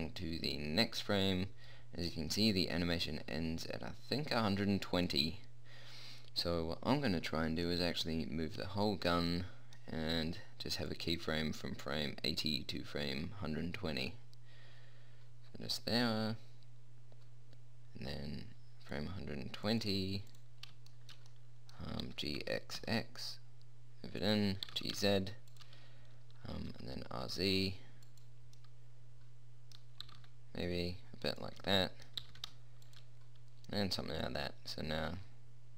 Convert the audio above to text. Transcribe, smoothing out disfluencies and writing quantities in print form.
to the next frame. As you can see, the animation ends at, I think, 120. So what I'm going to try and do is actually move the whole gun and just have a keyframe from frame 80 to frame 120. So just there, and then frame 120, GXX, move it in, GZ, and then RZ, maybe a bit like that, and something like that. So now